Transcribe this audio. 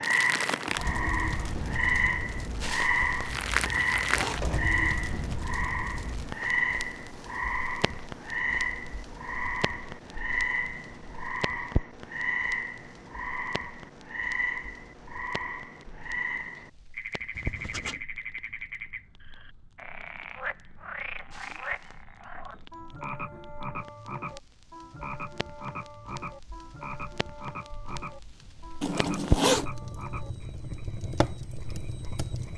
(no speech)